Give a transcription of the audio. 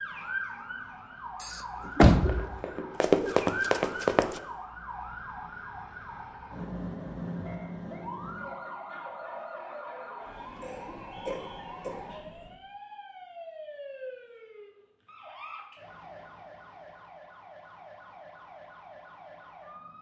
(no speech)